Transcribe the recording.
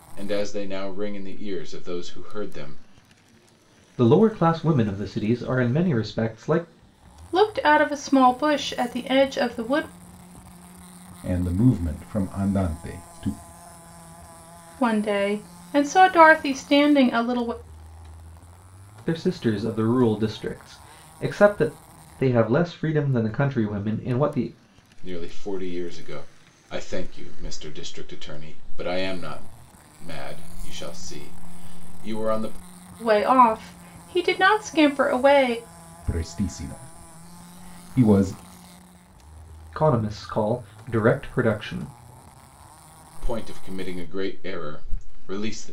and as they now ring in the ears of those who heard them. The lower-class women of the cities are in many respects like... Looked out of a small bush at the edge of the wood. And the movement from andante to... One day, and saw Dorothy standing a little way... They're sisters of the rural districts, except that they have less freedom than the country women in what the... Nearly 40 years ago. I thank you, Mr. District Attorney, but I am not mad, you shall see. You were on the... way off. He did not scamper away. Prestissimo. He was... Economists call direct production. Point of committing a great error. Release the